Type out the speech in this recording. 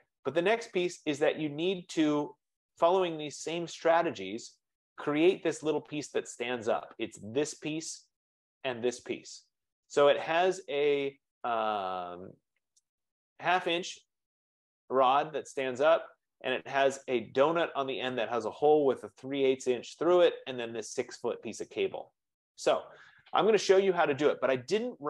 But the next piece is that you need to, following these same strategies, create this little piece that stands up. It's this piece and this piece. So it has a 1/2-inch rod that stands up, and it has a donut on the end that has a hole with a 3/8 inch through it, and then this 6-foot piece of cable. So I'm going to show you how to do it, but I didn't